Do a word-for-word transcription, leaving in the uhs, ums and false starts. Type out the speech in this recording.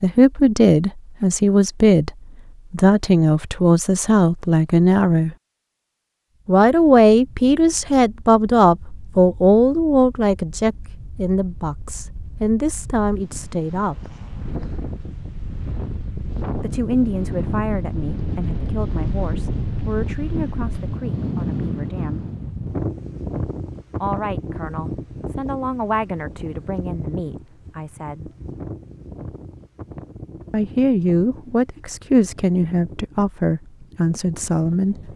The hoopoe did as he was bid, darting off towards the south like an arrow. Right away Peter's head bobbed up for all the world like a jack in the box, and this time it stayed up. The two Indians who had fired at me and had killed my horse were retreating across the creek on a beaver dam. "All right, Colonel, send along a wagon or two to bring in the meat," I said. "I hear you. What excuse can you have to offer?" answered Solomon.